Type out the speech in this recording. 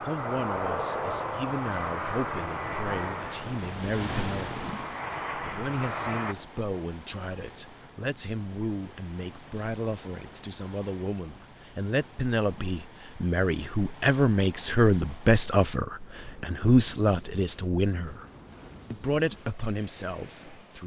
Some one of us is even now hoping and praying that he may marry Penelope. But when he has seen this bow and tried it, let him woo and make bridal offerings to some other woman, and let Penelope marry whoever makes her the best offer, and whose lot it is to win her. He brought it upon himself through